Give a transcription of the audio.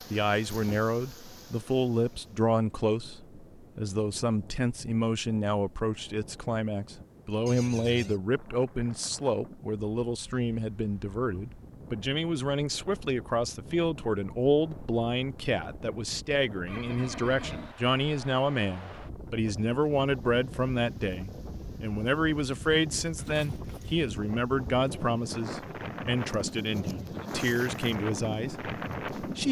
The eyes were narrowed, the full lips drawn close, as though some tense emotion now approached its climax. Below him lay the ripped open slope where the little stream had been diverted, but Jimmy was running swiftly across the field toward an old, blind cat that was staggering in his direction. Johnny is now a man, but he has never wanted bread from that day, and whenever he was afraid since then, he has remembered God's promises and trusted in him. Tears came to his eyes.